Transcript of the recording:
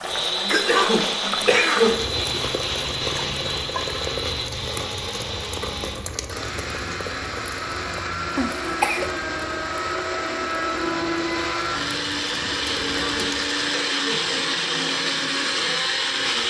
(no speech)